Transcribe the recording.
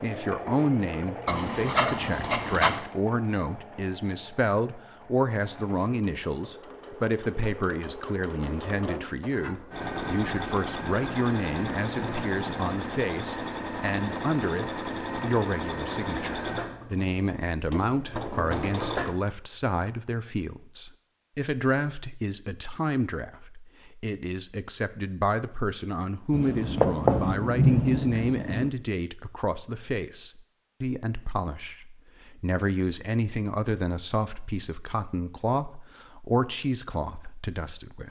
If your own name on the face of the check, draft, or note is misspelled or has the wrong initials, but if the paper is clearly intended for you, you should first write your name as it appears on the face, and under it, your regular signature. The name and amount are against the left side of their fields. If a draft is a time draft, it is accepted by the person on whom it is drawn by writing his name and date across the face. And polish. Never use anything other than a soft piece of cotton cloth or cheesecloth to dust it with.